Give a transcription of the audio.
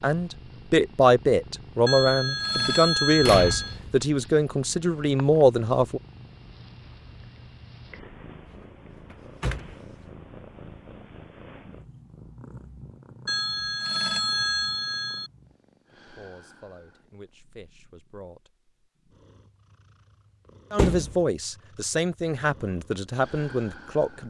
And, bit by bit, Romoran had begun to realise that he was going considerably more than halfway. Pause followed, in which fish was brought. The sound of his voice, the same thing happened that had happened when the clock